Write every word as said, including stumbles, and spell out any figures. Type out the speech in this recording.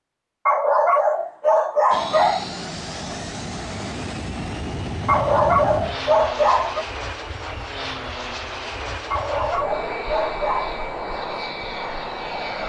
(no speech)